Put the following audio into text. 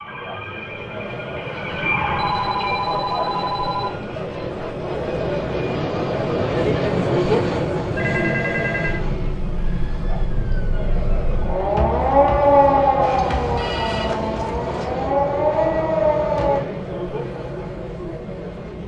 (no speech)